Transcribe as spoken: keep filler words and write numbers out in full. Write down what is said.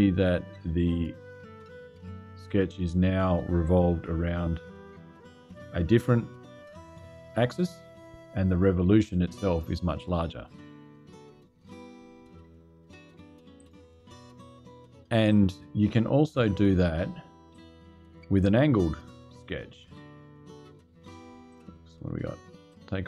that the sketch is now revolved around a different axis, and the revolution itself is much larger. And you can also do that with an angled sketch. What do we got? Take